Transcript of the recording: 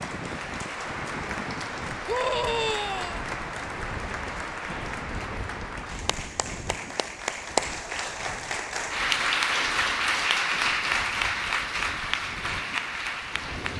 (no speech)